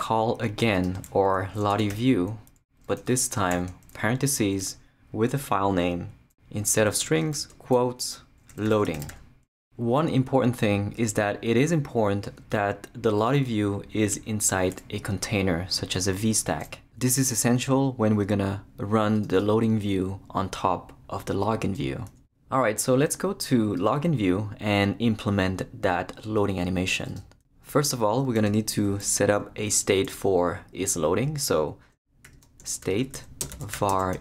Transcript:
call again or Lottie_view, but this time parentheses with the file name instead of strings, quotes, loading. One important thing is that it is important that the Lottie_view is inside a container such as a VStack. This is essential when we're gonna run the loading view on top of the login view. Alright, so let's go to login view and implement that loading animation. First of all, we're gonna need to set up a state for is loading. So state var